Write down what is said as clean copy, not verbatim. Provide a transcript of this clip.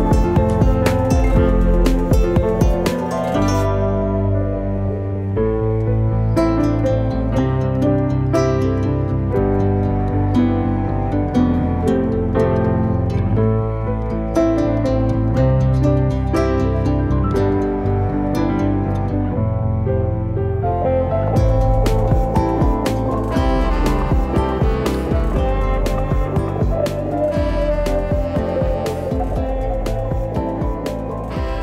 (no speech)